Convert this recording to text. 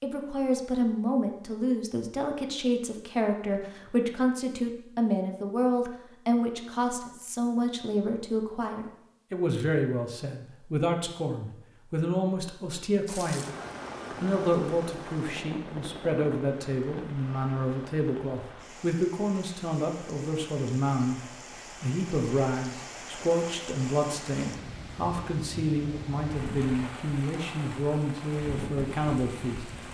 It requires but a moment to lose those delicate shades of character which constitute a man of the world, and which cost so much labor to acquire. It was very well said, without scorn, with an almost austere quiet. Another waterproof sheet was spread over that table in the manner of a tablecloth, with the corners turned up over a sort of mound, a heap of rags, scorched and blood-stained, half concealing what might have been an accumulation of raw material for a cannibal feast.